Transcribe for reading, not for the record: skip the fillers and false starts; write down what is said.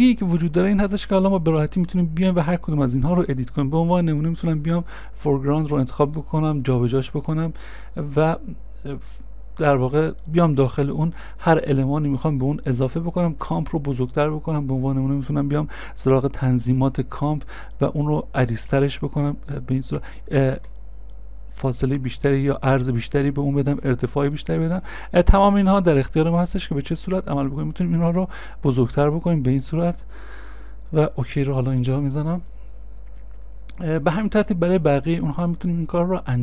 که وجود داره این هستش که حالا ما به راحتی میتونیم بیایم و هر کدوم از اینها رو ادیت کنیم. به عنوان نمونه میتونم بیام فورگراند رو انتخاب بکنم، جابجاش بکنم و در واقع بیام داخل اون هر المانی میخوام به اون اضافه بکنم، کامپ رو بزرگتر بکنم. به عنوان نمونه میتونم بیام سراغ تنظیمات کامپ و اون رو عریض‌ترش بکنم، به این صورت فاصله بیشتری یا عرض بیشتری به اون بدم، ارتفاع بیشتری بدم. تمام اینها در اختیار ما هستش که به چه صورت عمل بکنیم. میتونیم اینها رو بزرگتر بکنیم به این صورت و اوکی رو حالا اینجا میزنم. به همین ترتیب برای بقیه اونها میتونیم این کار رو انجام